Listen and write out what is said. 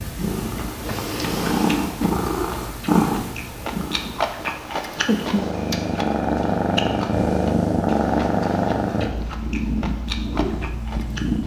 (no speech)